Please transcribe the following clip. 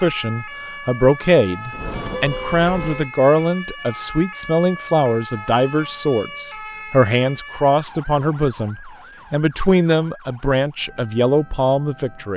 cushion of brocade, and crowned with a garland of sweet-smelling flowers of divers sorts, her hands crossed upon her bosom, and between them a branch of yellow palm of victory.